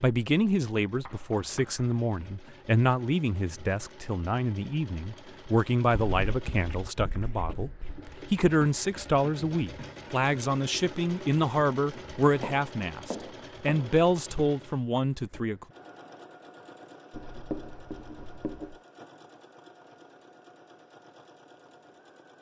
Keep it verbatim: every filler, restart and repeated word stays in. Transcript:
By beginning his labors before six in the morning, and not leaving his desk till nine in the evening, working by the light of a candle stuck in a bottle, he could earn six dollars a week. Flags on the shipping in the harbor were at half-mast, and bells tolled from one to three o'clock.